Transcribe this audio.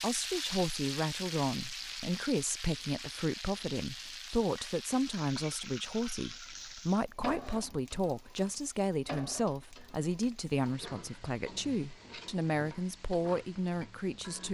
Ostrich Horsey rattled on, and Chris, pecking at the fruit proffered him, thought that sometimes Ostrich Horsey might quite possibly talk just as gaily to himself as he did to the unresponsive Claggett Chew. And Americans, poor ignorant creatures too.